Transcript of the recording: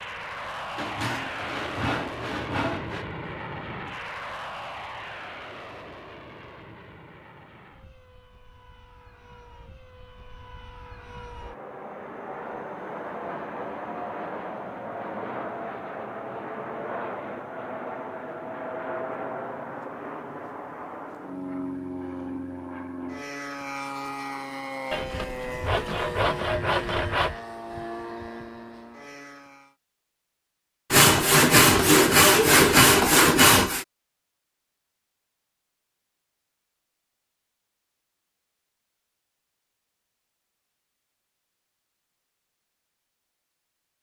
(no speech)